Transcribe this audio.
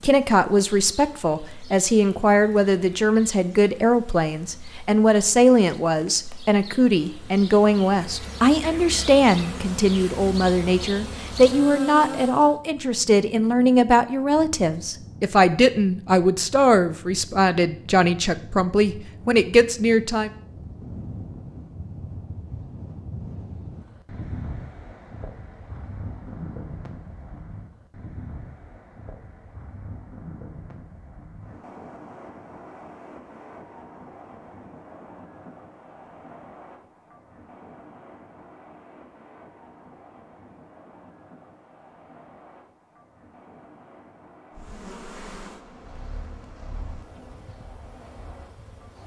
Kennicott was respectful as he inquired whether the Germans had good aeroplanes and what a salient was, and a cootie, and going west. "I understand," continued Old Mother Nature, "that you are not at all interested in learning about your relatives." "If I didn't, I would starve," responded Johnny Chuck promptly. "When it gets near time..."